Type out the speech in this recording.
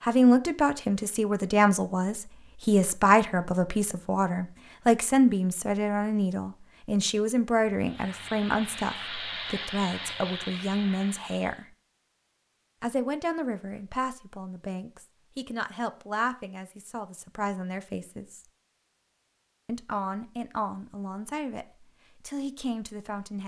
Having looked about him to see where the damsel was, he espied her above a piece of water, like sunbeams threaded on a needle, and she was embroidering at a frame unstuffed the threads of with a young men's hair. As they went down the river and passed people on the banks, he could not help laughing as he saw the surprise on their faces. Went on and on alongside of it, till he came to the fountain head.